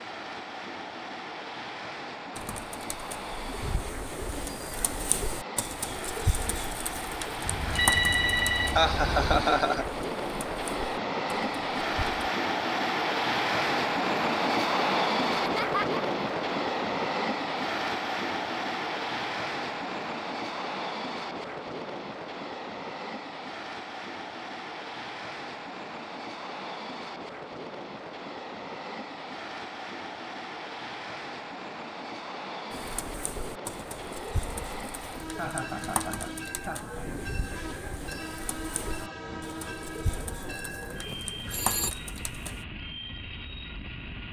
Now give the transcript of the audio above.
(no speech)